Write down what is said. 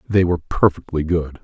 They were perfectly good.